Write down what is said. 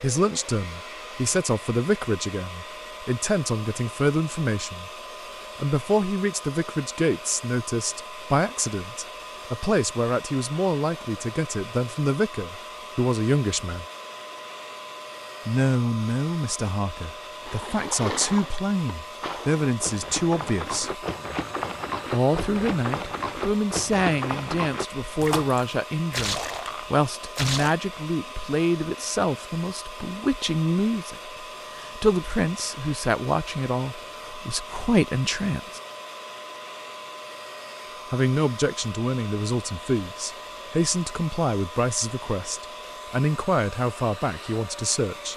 His lunch done, he set off for the vicarage again, intent on getting further information, and before he reached the vicarage gates noticed, by accident, a place whereat he was more likely to get it than from the vicar, who was a youngish man. No, Mr. Harker. The facts are too plain. The evidence is too obvious. All through the night, women sang and danced before the Raja Indra, whilst a magic lute played of itself the most bewitching music, till the prince, who sat watching it all, was quite entranced. Having no objection to earning the resultant fees, hastened to comply with Bryce's request, and inquired how far back he wanted to search.